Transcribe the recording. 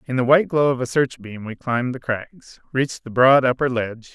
In the white glow of a search beam we climbed the crags, reached the broad upper ledge,